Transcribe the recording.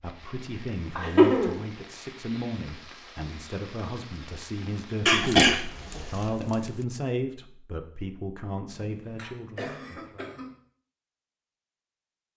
A pretty thing for a wife to wake at 6 in the morning, and instead of her husband to see his dirty boots. The child might have been saved, but people can't save their children.